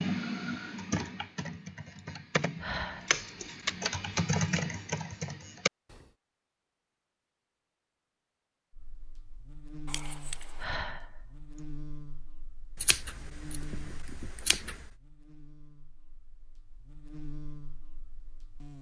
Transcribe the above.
(no speech)